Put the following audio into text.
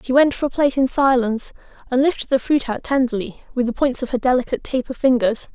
He went for a plate in silence, and lifted the fruit out tenderly, with the points of her delicate taper fingers.